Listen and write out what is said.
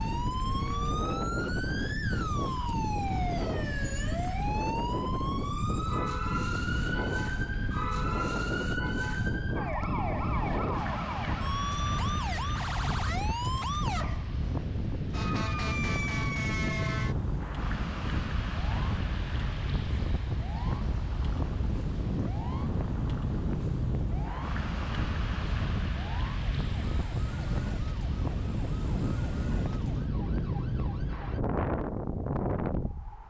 (no speech)